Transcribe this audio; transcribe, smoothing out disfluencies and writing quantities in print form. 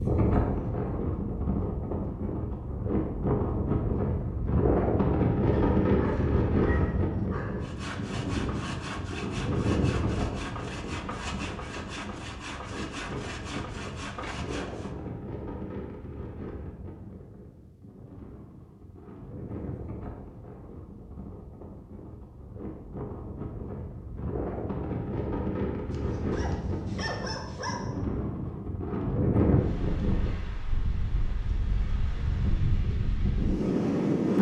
(no speech)